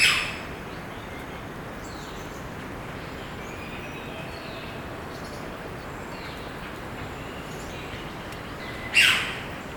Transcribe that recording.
(no speech)